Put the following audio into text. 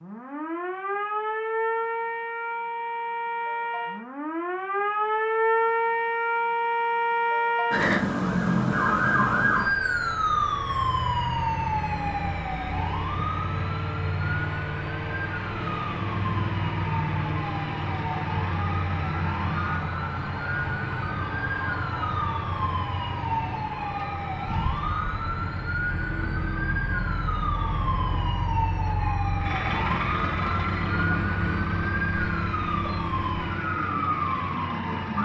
(no speech)